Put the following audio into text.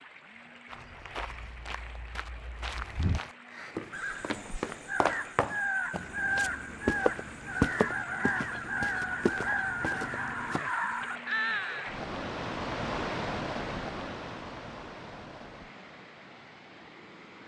(no speech)